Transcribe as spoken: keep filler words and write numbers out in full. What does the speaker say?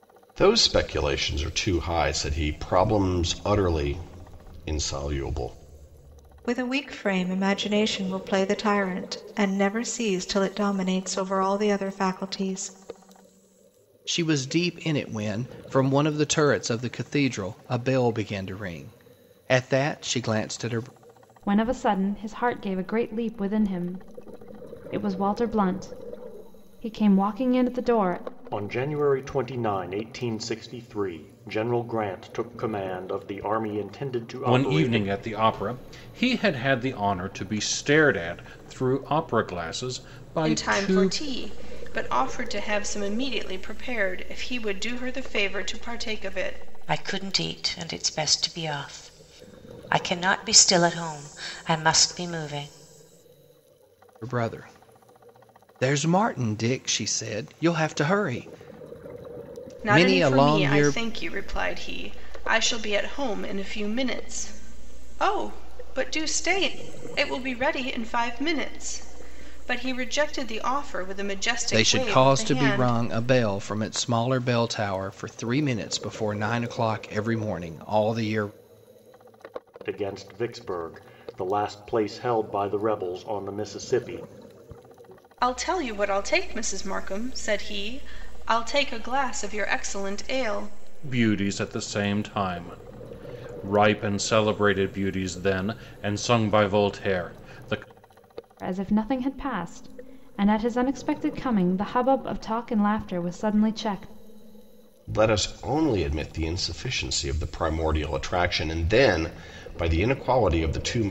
"Those speculations are too high," said he. "Problems utterly insoluble." With a weak frame, imagination will play the tyrant, and never cease till it dominates over all the other faculties. She was deep in it when, from one of the turrets of the cathedral, a bell began to ring. At that she glanced at her... when of a sudden his heart gave a great leap within him. It was Walter Blunt. He came walking in at the door. On January twenty-ninth, eighteen sixty-three, General Grant took command of the army intended to operate... One evening at the opera, he had had the honor to be stared at through opera glasses by in time two... for tea, but offered to have some immediately prepared if he would do her the favor to partake of it. I couldn't eat, and it's best to be off. I cannot be still at home. I must be moving. Her brother. "There's Martin, Dick," she said. "You'll have to hurry." "Not Many any for a long me, year... I thank you," replied he. "I shall be at home in a few minutes." "Oh, but do stay. It will be ready in five minutes." But he rejected the offer with a majestic They should cause to hand. be rung a bell from its smaller bell tower for three minutes before nine o'clock every morning, all the year. Against Vicksburg, the last place held by the rebels on the Mississippi. "I'll tell you what I'll take, Missus Markham," said he. "I'll take a glass of your excellent ale." Beauties at the same time. Ripe and celebrated beauties then, and sung by Voltaire. The... As if nothing had passed, and at his unexpected coming the hubbub of talk and laughter was suddenly checked. Let us only admit the insufficiency of the primordial attraction, and then, by the inequality of the two